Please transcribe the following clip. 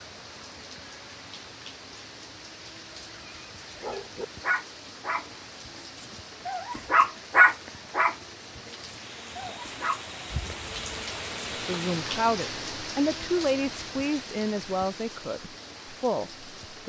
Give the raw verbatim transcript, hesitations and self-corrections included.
The room crowded, and the two ladies squeezed in as well as they could, full,